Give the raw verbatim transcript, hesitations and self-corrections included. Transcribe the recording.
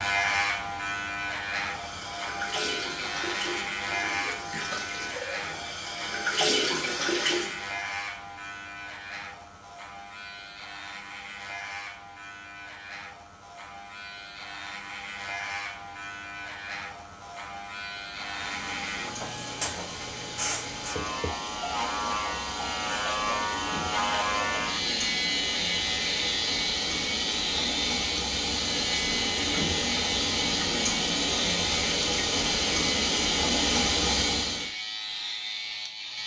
(no speech)